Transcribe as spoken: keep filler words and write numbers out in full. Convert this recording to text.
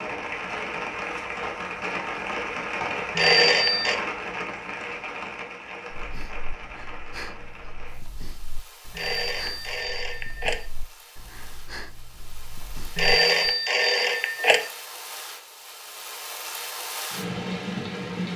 (no speech)